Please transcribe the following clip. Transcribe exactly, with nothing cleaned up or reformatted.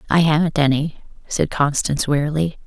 "I haven't any," said Constance wearily.